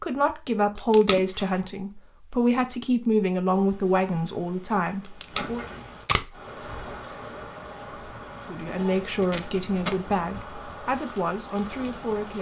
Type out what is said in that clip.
could not give up whole days to hunting, for we had to keep moving along with the wagons all the time, and make sure of getting a good bag. As it was, on 3 or 4 occasions,